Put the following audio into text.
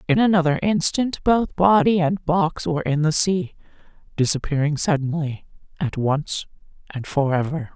In another instant, both body and box were in the sea, disappearing suddenly, at once and forever.